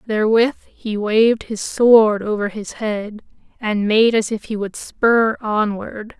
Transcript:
Therewith he waved his sword over his head, and made as if he would spur onward.